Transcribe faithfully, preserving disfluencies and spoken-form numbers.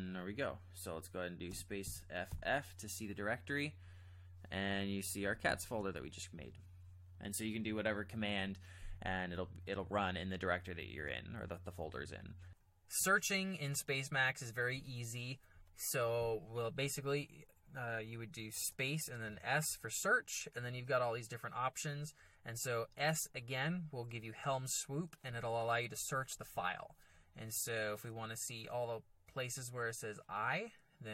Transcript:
And there we go. So let's go ahead and do space F F to see the directory, and you see our cats folder that we just made. And so you can do whatever command and it'll it'll run in the directory that you're in, or that the folder's in. Searching in Spacemacs is very easy. So well basically uh, you would do space and then S for search, and then you've got all these different options. And so S again will give you Helm Swoop, and it'll allow you to search the file. And so if we want to see all the places where it says I,